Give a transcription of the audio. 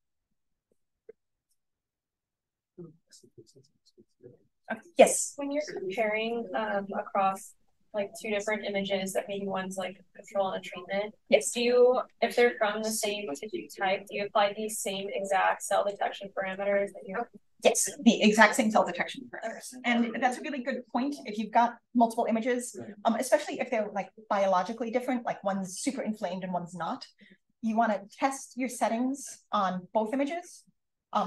Yes. When you're comparing across like two different images that maybe one's like a control and a treatment, yes. If they're from the same tissue type, do you apply these same exact cell detection parameters that you have? Yes, the exact same cell detection parameters. And that's a really good point. If you've got multiple images, especially if they're like biologically different, like one's super inflamed and one's not, you want to test your settings on both images.